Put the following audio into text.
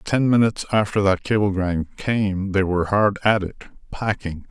10 minutes after that cablegram came, they were hard at it, packing.